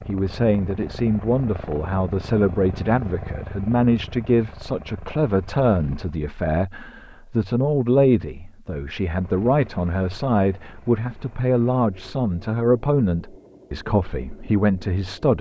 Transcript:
He was saying that it seemed wonderful how the celebrated advocate had managed to give such a clever turn to the affair that an old lady, though she had the right on her side, would have to pay a large sum to her opponent. His coffee, he went to his study